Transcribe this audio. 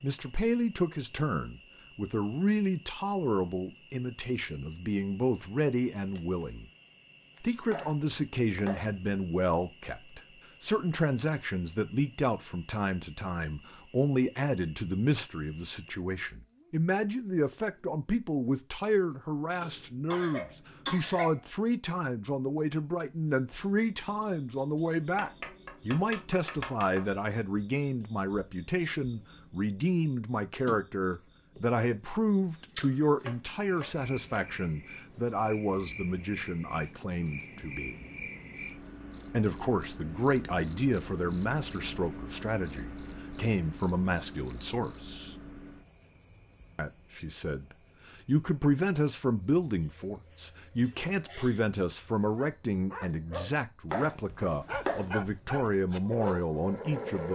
Mr. Paley took his turn with a really tolerable imitation of being both ready and willing. Secret on this occasion had been well kept. Certain transactions that leaked out from time to time only added to the mystery of the situation. Imagine the effect on people with tired, harassed nerves who saw it 3 times on the way to Brighton and 3 times on the way back. You might testify that I had regained my reputation, redeemed my character, that I had proved to your entire satisfaction that I was the magician I claimed to be. And of course, the great idea for their masterstroke of strategy came from a masculine source. She said, "You could prevent us from building forts. You can't prevent us from erecting an exact replica of the Victoria Memorial on each of the